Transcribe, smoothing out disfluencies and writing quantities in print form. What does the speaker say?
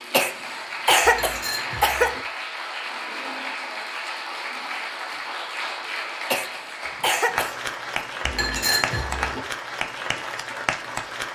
(no speech)